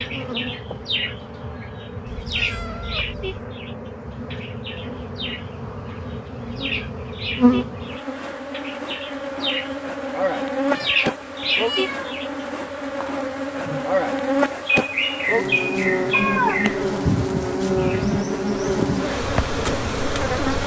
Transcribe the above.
Mm. All right. Well, all right. Well,